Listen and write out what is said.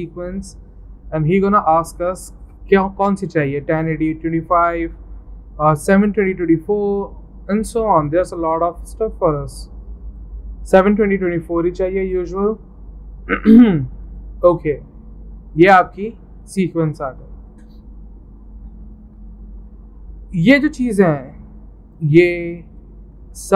sequence, and he's gonna ask us कौन सी चाहिए, 1080 25 720 24 and so on. There's a lot of stuff for us. 720 24 ही चाहिए usual. Okay, ये आपकी sequence आ गई. ये जो चीज़ें हैं ये